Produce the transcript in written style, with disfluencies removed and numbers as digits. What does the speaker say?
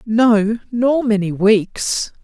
No, nor many weeks.